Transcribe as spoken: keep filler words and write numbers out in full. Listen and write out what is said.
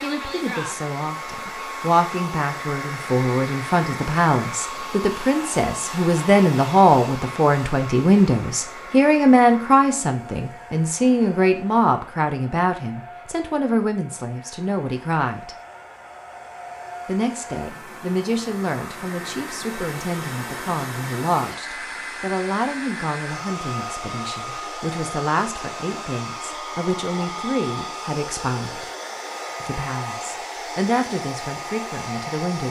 He repeated this so often, walking backward and forward in front of the palace, that the princess, who was then in the hall with the four and twenty windows, hearing a man cry something and seeing a great mob crowding about him, sent one of her women slaves to know what he cried. The next day, the magician learnt from the chief superintendent of the khan where he lodged that Aladdin had gone on a hunting expedition, which was to last for eight days, of which only three had expired. The palace, and after this went frequently to the window